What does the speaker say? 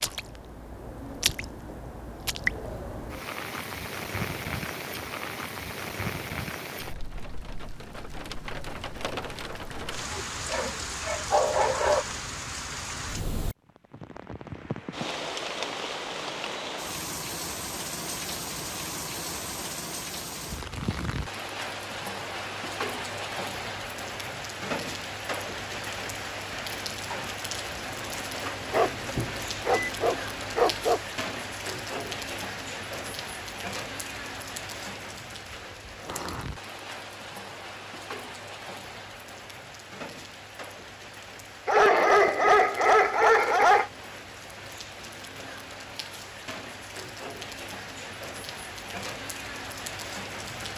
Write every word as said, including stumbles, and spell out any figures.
(no speech)